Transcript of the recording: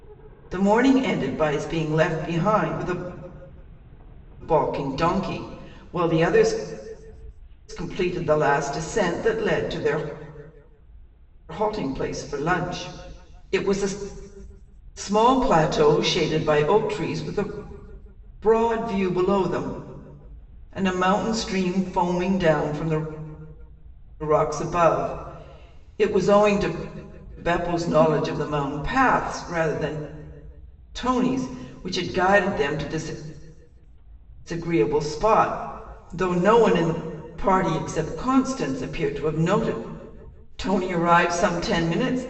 The morning ended by his being left behind with a balking donkey, while the others completed the last descent that led to their halting place for lunch. It was a small plateau shaded by oak trees with a broad view below them, and a mountain stream foaming down from the rocks above. It was owing to Beppo's knowledge of the mountain paths rather than Tony's which had guided them to this agreeable spot, though no one in the party except Constance appeared to have noted. Tony arrived some 10 minutes